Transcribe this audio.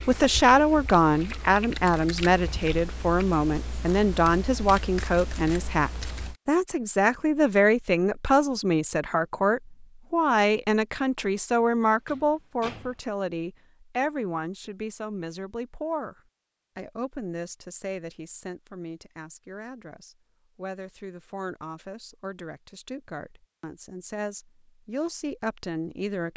With the shadower gone, Adam Adams meditated for a moment, and then donned his walking coat and his hat. "That's exactly the very thing that puzzles me," said Harcourt. "Why, in a country so remarkable for fertility, everyone should be so miserably poor." I open this to say that he sent for me to ask your address, whether through the Foreign Office or direct to Stuttgart, and says, "You'll see Upton either